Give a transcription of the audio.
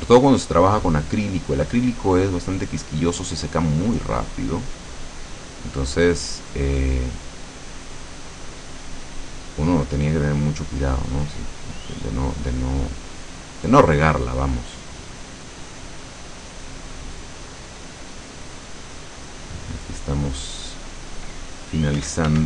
Todo cuando se trabaja con acrílico. El acrílico es bastante quisquilloso, se seca muy rápido. Entonces uno tenía que tener mucho cuidado, ¿no? De no regarla, vamos. Aquí estamos finalizando